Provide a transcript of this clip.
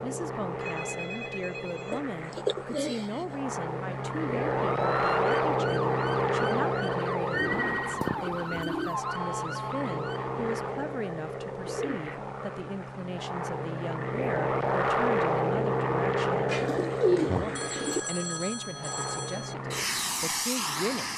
Mrs. Boncassen, dear good woman, could see no reason why two young people who loved each other should not be married at once. They were manifest to Mrs. Finn, who was clever enough to perceive that the inclinations of the young heir were turned in another direction. And an arrangement had been suggested to him that his units